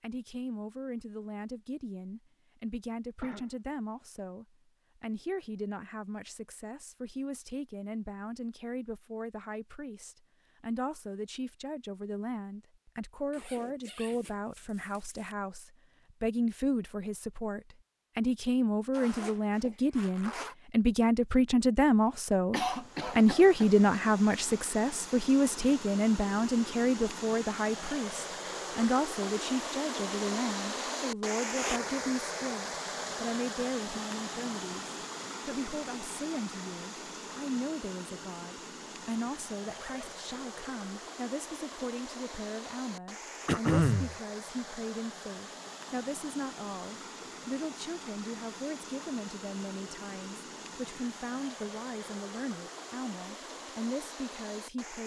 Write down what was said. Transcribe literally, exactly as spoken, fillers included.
And he came over into the land of Gideon, and began to preach unto them also. And here he did not have much success, for he was taken and bound and carried before the high priest, and also the chief judge over the land. And Korihor did go about from house to house, begging food for his support. And he came over into the land of Gideon, and began to preach unto them also. And here he did not have much success, for he was taken and bound and carried before the high priest, and also the chief judge over the land. O Lord, wilt thou give me strength, that I may bear with mine infirmities? But behold, I say unto you, I know there is a God, and also that Christ shall come. Now this was according to the prayer of Alma, and this because he prayed in faith. Now this is not all. Little children do have words given unto them many times, which confound the wise and the learned, Alma, and this because he prayed